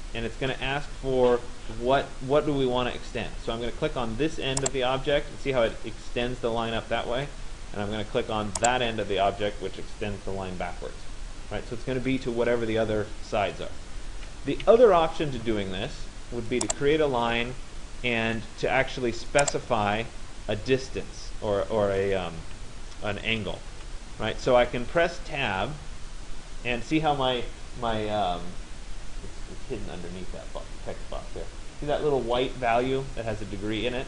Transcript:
and it's going to ask for what do we want to extend. So I'm going to click on this end of the object and see how it extends the line up that way, and I'm going to click on that end of the object, which extends the line backwards. Right? So it's going to be to whatever the other sides are. The other option to doing this would be to create a line and to actually specify a distance or an angle. Right? So I can press Tab and see how my it's hidden underneath that text box there. See that little white value that has a degree in it?